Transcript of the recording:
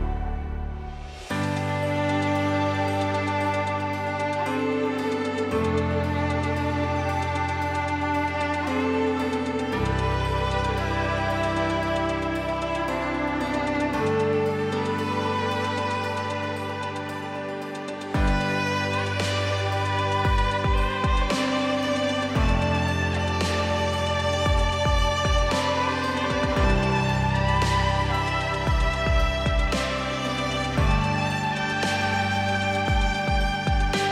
(no speech)